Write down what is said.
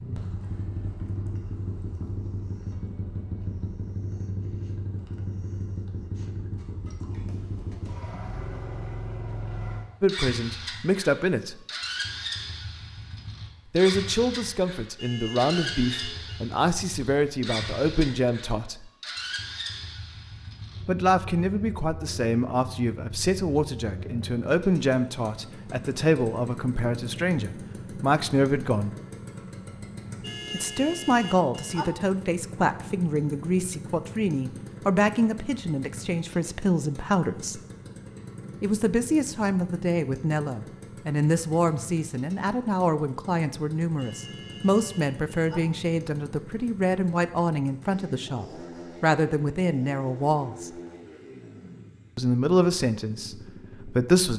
Present mixed up in it. There is a chill discomfort in the round of beef and icy severity about the open jam tart. But life can never be quite the same after you've upset a water jug into an open jam tart at the table of a comparative stranger. Mike's nerve gone. It stirs my gall to see the toad-faced quack fingering the greasy quattrini or bagging a pigeon in exchange for his pills and powders. It was the busiest time of the day with Nello, and in this warm season and at an hour when clients were numerous, most men preferred being shaved under the pretty red and white awning in front of the shop, rather than within narrow walls. It was in the middle of a sentence, but this was